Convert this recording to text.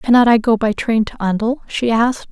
"Cannot I go by train to Oundle?" she asked.